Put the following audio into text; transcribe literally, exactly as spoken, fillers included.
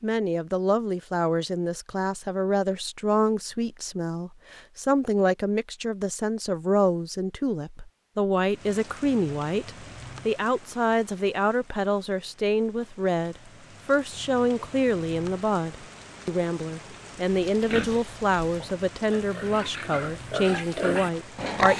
Many of the lovely flowers in this class have a rather strong, sweet smell, something like a mixture of the scents of rose and tulip. The white is a creamy white. The outsides of the outer petals are stained with red, first showing clearly in the bud. Rambler, and the individual flowers of a tender blush color, changing to white, are